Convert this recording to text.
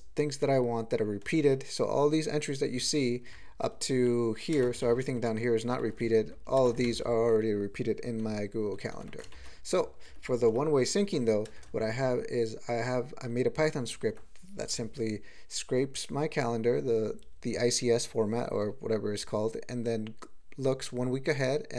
things that I want that are repeated. So all these entries that you see up to here, so everything down here is not repeated. All of these are already repeated in my Google Calendar. So for the one-way syncing though, what I have is I made a Python script that simply scrapes my calendar, the ICS format or whatever it's called, and then looks 1 week ahead